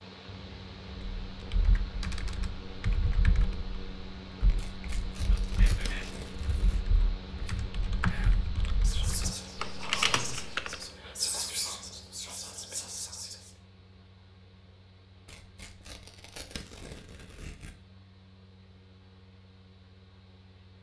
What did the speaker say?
(no speech)